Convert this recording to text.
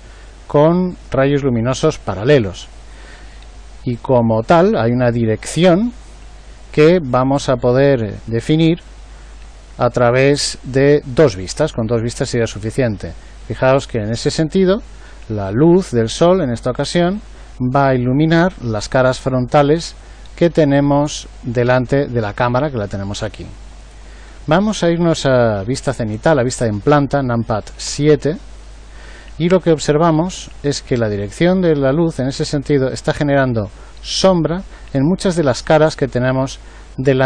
con rayos luminosos paralelos. Y como tal hay una dirección que vamos a poder definir a través de dos vistas. Con dos vistas sería suficiente. Fijaos que en ese sentido la luz del sol en esta ocasión va a iluminar las caras frontales que tenemos delante de la cámara, que la tenemos aquí. Vamos a irnos a vista cenital, a vista en planta, numpad 7, y lo que observamos es que la dirección de la luz en ese sentido está generando sombra en muchas de las caras que tenemos delante